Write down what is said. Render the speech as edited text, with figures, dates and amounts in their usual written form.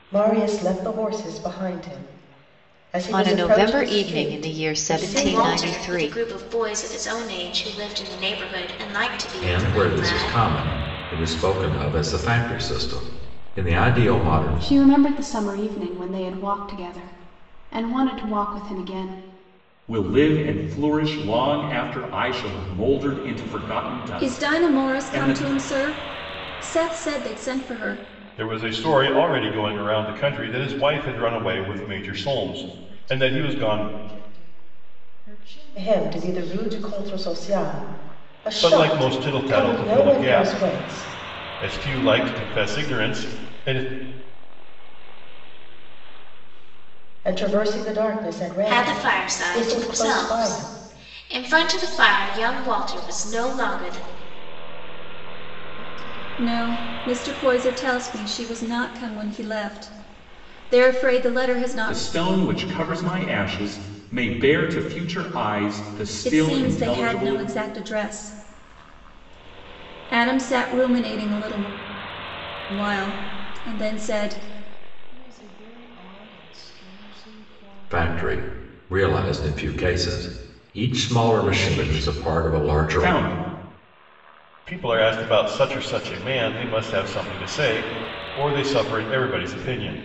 Marius left the horses behind him. On a November evening in the year 1793, a group of boys of his own age who lived in the neighborhood and liked to be and where this is common, it is spoken of as the factory system. In the ideal modern... She remembered the summer evening when they had walked together, and wanted to walk with him again. Will live and flourish long after I shall have moldered into forgotten dust. Is Dinah Morris come to him, sir? Seth said they'd sent for her. There was a story already going around the country that his wife had run away with Major Solms, and that he was gone. Him to be the Rue du Contre Social, but like most tittle-tattle to fill a gap, as few like to confess ignorance, and traversing the darkness at random, had the fireside to themselves. In front of the fire, young Walter was no longer the... No, Mr. Poyser tells me she was not come when he left. They're afraid the letter has not... The stone which covers my ashes may bear to future eyes the still intelligible... It seems they had no exact address. Adam sat ruminating a little while, and then said... Factory, realized in few cases. Each smaller machine is a part of a larger one. People are asked about such or such a man, they must have something to say, or they suffer in everybody's opinion.